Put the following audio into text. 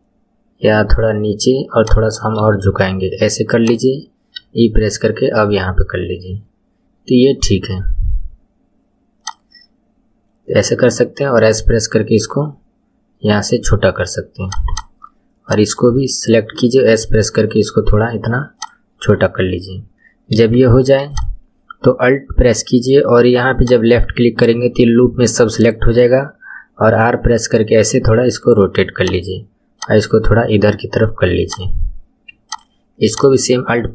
या थोड़ा नीचे और थोड़ा सा हम और झुकाएंगे, ऐसे कर लीजिए, ई प्रेस करके अब यहाँ पे कर लीजिए, तो ये ठीक है। ऐसे कर सकते हैं और एस प्रेस करके इसको यहाँ से छोटा कर सकते हैं, और इसको भी सिलेक्ट कीजिए, एस प्रेस करके इसको थोड़ा इतना छोटा कर लीजिए। जब ये हो जाए तो अल्ट प्रेस कीजिए और यहाँ पे जब लेफ्ट क्लिक करेंगे तो लूप में सब सिलेक्ट हो जाएगा, और आर प्रेस करके ऐसे थोड़ा इसको रोटेट कर लीजिए और इसको थोड़ा इधर की तरफ कर लीजिए। इसको भी सेम अल्ट